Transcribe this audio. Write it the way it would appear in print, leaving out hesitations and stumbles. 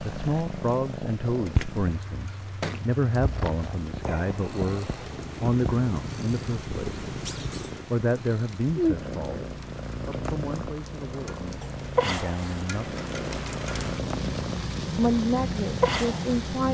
The small frogs and toads, for instance, never have fallen from the sky but were on the ground in the first place, or that there have been such falls up from one place in the world and down in another. One magnet was inclined